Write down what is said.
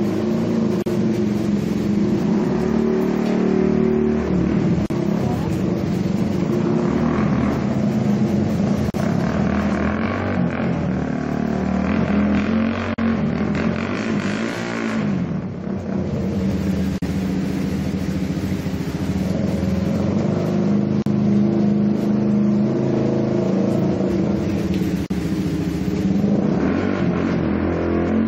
(no speech)